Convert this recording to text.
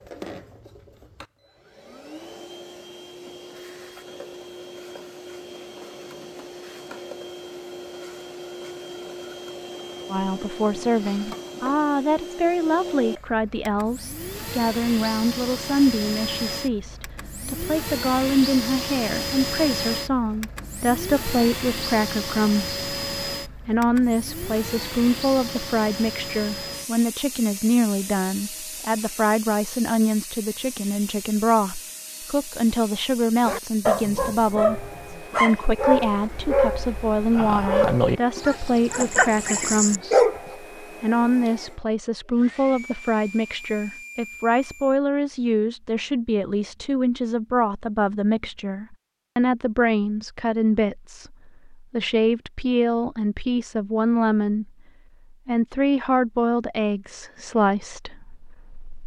While before serving. "Ah, that is very lovely," cried the elves, gathering round little Sunbeam as she ceased, to plait the garland in her hair and praise her song. "Dust a plate with cracker crumbs, and on this place a spoonful of the fried mixture. When the chicken is nearly done, add the fried rice and onions to the chicken and chicken broth. Cook until the sugar melts and begins to bubble. Then quickly add 2 cups of boiling water. Dust a plate with cracker crumbs, and on this place a spoonful of the fried mixture. If rice boiler is used, there should be at least 2 inches of broth above the mixture. And add the brains cut in bits, the shaved peel and piece of 1 lemon, and 3 hard-boiled eggs sliced.